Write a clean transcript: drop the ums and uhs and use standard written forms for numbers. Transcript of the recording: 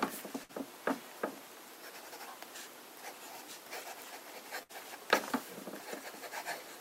(no speech)